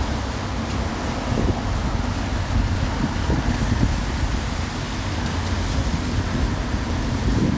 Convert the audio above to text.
(no speech)